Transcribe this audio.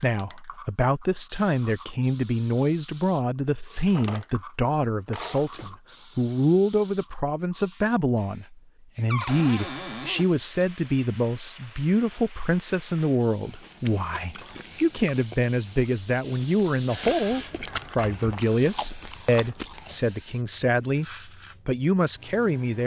Now, about this time there came to be noised abroad the fame of the daughter of the Sultan, who ruled over the province of Babylon. And indeed, she was said to be the most beautiful princess in the world. "Why, you can't have been as big as that when you were in the hole," cried Virgilius. "Ed," said the king sadly, "but you must carry me there